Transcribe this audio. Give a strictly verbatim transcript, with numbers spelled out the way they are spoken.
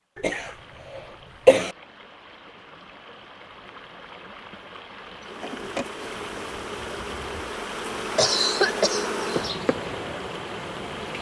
(no speech)